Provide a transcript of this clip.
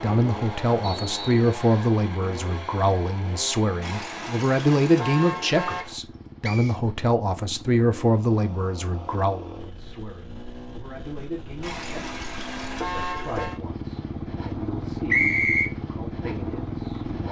Down in the hotel office, 3 or 4 of the laborers were growling and swearing over a belated game of checkers. Down in the hotel office, 3 or 4 of the laborers were growling and swearing over a belated game of checkers. Let's try it once, and we'll see how difficult thing it is.